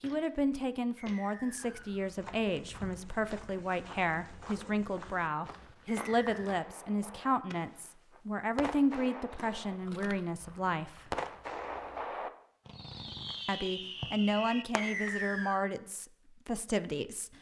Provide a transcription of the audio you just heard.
He would have been taken for more than 60 years of age from his perfectly white hair, his wrinkled brow, his livid lips, and his countenance, where everything breathed depression and weariness of life. And no uncanny visitor marred its festivities.